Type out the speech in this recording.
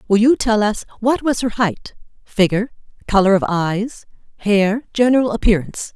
Will you tell us what was her height, figure, color of eyes, hair, general appearance?